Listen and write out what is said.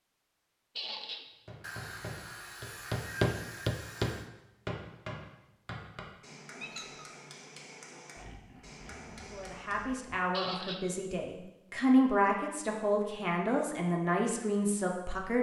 For the happiest hour of her busy day, cunning brackets to hold candles and the nice green silk pucker